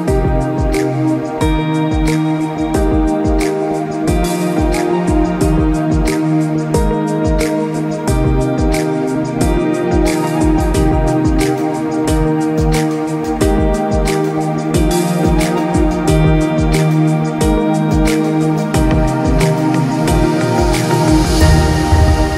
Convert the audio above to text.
(no speech)